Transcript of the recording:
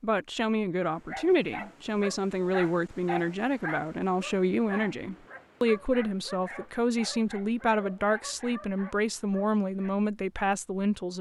But show me a good opportunity. Show me something really worth being energetic about, and I'll show you energy. He acquitted himself that Cozy seemed to leap out of a dark sleep and embrace them warmly the moment they passed the lintels